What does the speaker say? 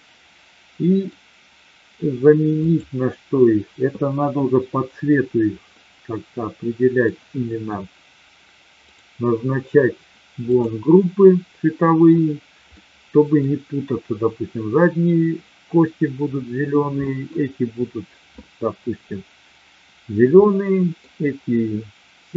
И заменить на что их? Это надо уже по цвету их как-то определять именно. Назначать вон группы цветовые, чтобы не путаться. Допустим, задние кости будут зеленые, эти будут, допустим, зеленые, эти